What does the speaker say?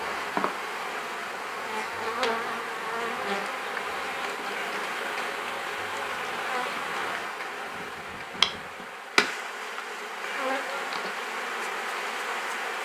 (no speech)